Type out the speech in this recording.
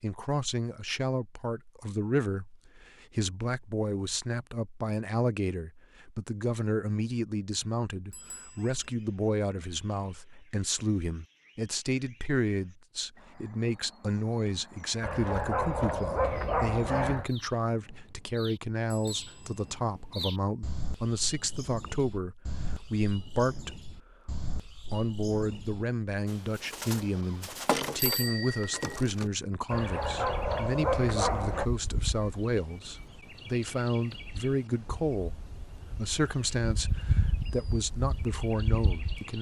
in crossing a shallow part of the river, his black boy was snapped up by an alligator, but the governor immediately dismounted, rescued the boy out of his mouth, and slew him. At stated periods, it makes a noise exactly like a cuckoo clock. They have even contrived to carry canals to the top of a mountain. On the 6th of October, we embarked on board the Rembang Dutch Indiaman, taking with us the prisoners and convicts. In many places of the coast of South Wales, they found very good coal, a circumstance that was not before known.